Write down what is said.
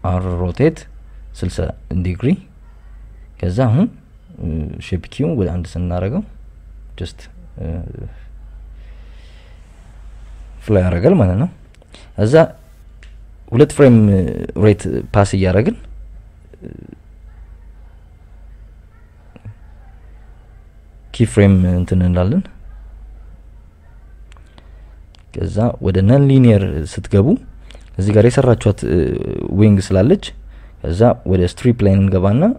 ሮቴት 60 ዲግሪ ከዛ አሁን ሼፕ ኪውን ወደ አንድ ስናረጋው just ፍላይ ያረጋል ማለት ነው እዛ ሁለት ፍሬም ሬት ፓስ ያያረግን ኪ ፍሬም እንትን እንላለን ከዛ ወደ ነን ሊኒየር ስትገቡ እዚህ ጋር የሰራችሁት ዊንግ ስላለች ከዛ ወደ ስትሪፕ ላይን እንገባና